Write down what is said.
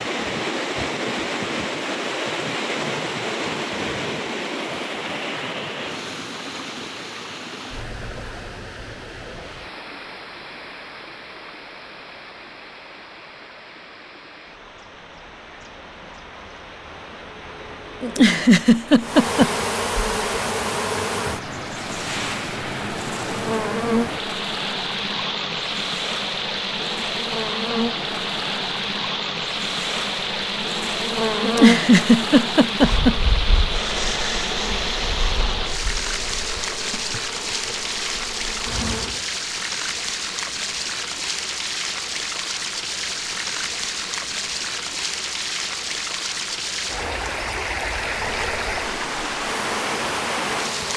(no speech)